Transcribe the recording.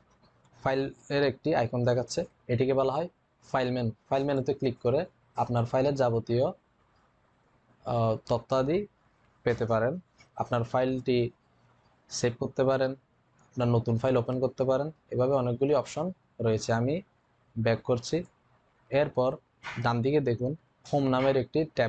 ফাইলের একটি আইকন দেখাচ্ছে, এটিকে বলা হয় ফাইল মেনু। ফাইল মেনুতে ক্লিক করে আপনার ফাইলের যাবতীয় তথ্যাদি পেতে পারেন। আপনার ফাইলটি সেভ করতে পারেন, আপনার নতুন ফাইল ওপেন করতে পারেন, এভাবে অনেকগুলি অপশন রয়েছে। আমি ব্যাক করছি। এরপর ডান দিকে দেখুন হোম নামের একটি ট্যাব